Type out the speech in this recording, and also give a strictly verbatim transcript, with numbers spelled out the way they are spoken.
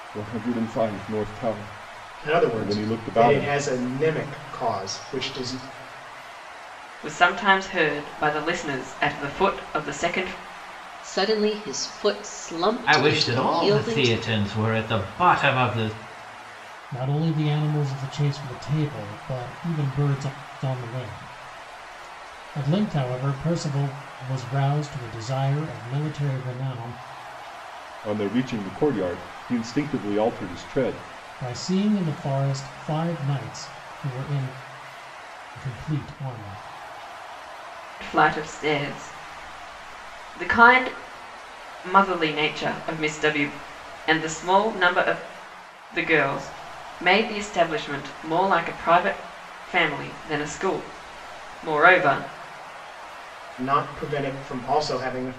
one hundred five North Tower. In other words, when he looked about it has a mnemic cause, which does was sometimes heard by the listeners at the foot of the second. Suddenly his foot slumped. I wish that all the Theatans were at the bottom of the... Not only the animals of the chase for the table, but even birds up on the wing. At length, however, Percival was roused to a desire of military renown. On their reaching the courtyard, he instinctively altered his tread. By seeing in the forest five knights who were in complete armor. Flight of stairs. The kind, motherly nature of Miss W. and the small number of the girls made the establishment more like a private family than a school. Moreover, not prevented from also having a